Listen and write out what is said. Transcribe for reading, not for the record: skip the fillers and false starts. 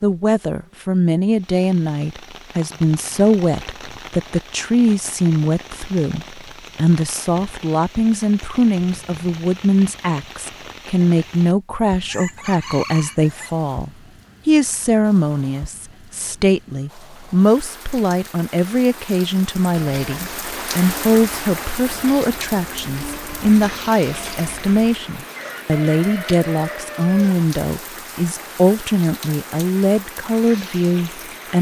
The weather for many a day and night has been so wet that the trees seem wet through, and the soft loppings and prunings of the woodman's axe can make no crash or crackle as they fall. He is ceremonious, stately, most polite on every occasion to my lady, and holds her personal attractions in the highest estimation. My Lady Dedlock's own window is alternately a lead-colored view